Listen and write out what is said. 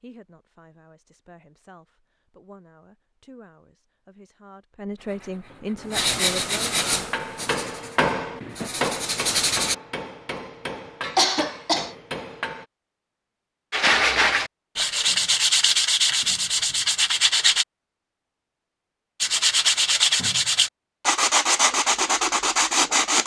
He had not 5 hours to spare himself, but 1 hour, 2 hours of his hard, penetrating, intellectual